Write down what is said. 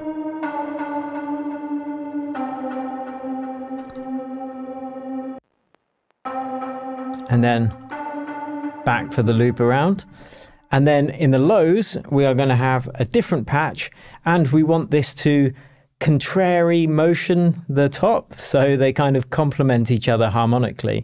And then back for the loop around. And then in the lows, we are going to have a different patch, and we want this to contrary motion the top, so they kind of complement each other harmonically.